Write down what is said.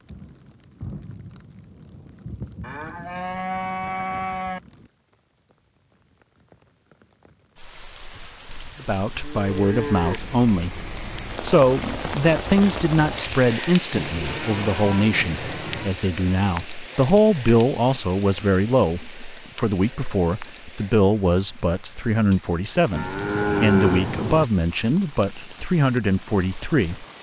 About by word of mouth only, so that things did not spread instantly over the whole nation, as they do now. The whole bill also was very low, for the week before the bill was but 347, and the week above mentioned but 343.